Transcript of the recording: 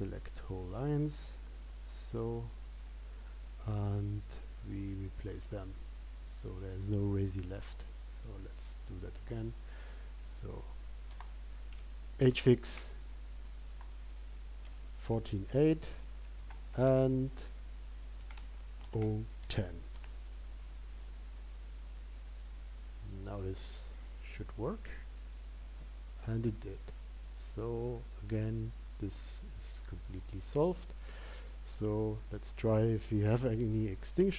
select whole lines, so, and we replace them, so there's no resi left. So let's do that again. So hfix 14.8 and 0.10. Now this should work, and it did. So again, this is completely solved. So let's try if we have any extinction.